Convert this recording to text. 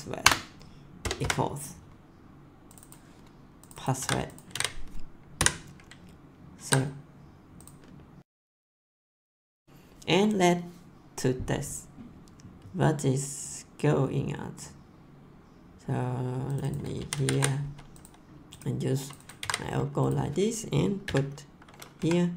password equals password 0. And let to test what is going out. So let me here and use my code like this and put here